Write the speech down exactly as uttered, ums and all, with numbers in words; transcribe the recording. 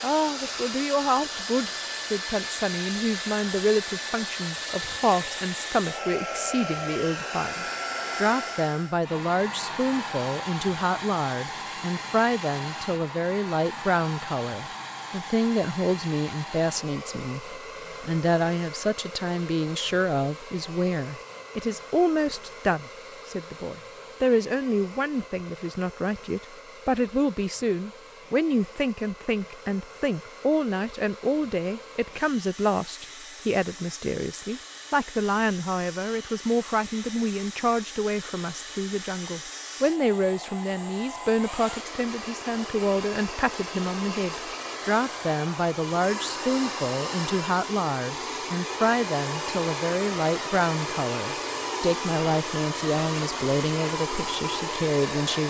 Ah, that will do your heart good, said Tant Sannie, in whose mind the relative functions of heart and stomach were exceedingly ill defined. Drop them by the large spoonful into hot lard, and fry them till a very light brown colour. The thing that holds me and fascinates me, and that I have such a time being sure of, is where. It is almost done, said the boy. There is only one thing that is not right yet, but it will be soon. When you think and think and think all night and all day, it comes at last, he added mysteriously. Like the lion, however, it was more frightened than we, and charged away from us through the jungle. When they rose from their knees, Bonaparte extended his hand to Waldo and patted him on the head. Drop them by the large spoonful into hot lard, and fry them till a very light brown colour. Stake my life Nancy Ellen was gloating over the picture she carried when she